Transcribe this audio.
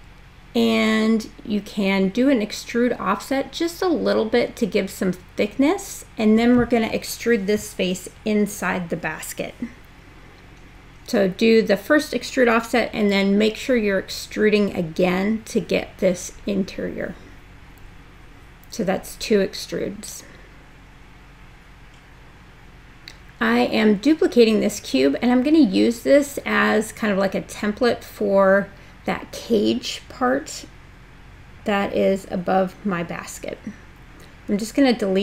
And you can do an extrude offset just a little bit to give some thickness, and then we're going to extrude this face inside the basket. So do the first extrude offset and then make sure you're extruding again to get this interior. So that's 2 extrudes. I am duplicating this cube, and I'm going to use this as kind of like a template for that cage part that is above my basket. I'm just going to delete